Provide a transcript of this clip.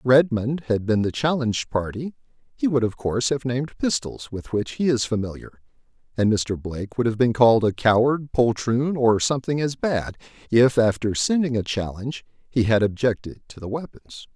Redmond had been the challenged party, he would of course have named pistols with which he is familiar, and Mr. Blake would have been called a coward, poltroon, or something as bad if, after sending a challenge, he had objected to the weapons.